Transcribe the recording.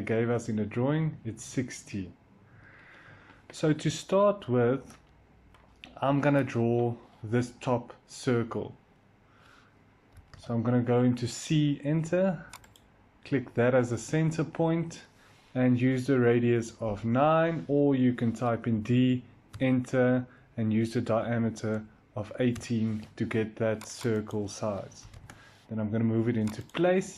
gave us in a drawing, it's 16. So to start with, I'm going to draw this top circle. So I'm going to go into C, enter, click that as a center point and use the radius of 9, or you can type in D, enter and use the diameter of 18 to get that circle size. Then I'm going to move it into place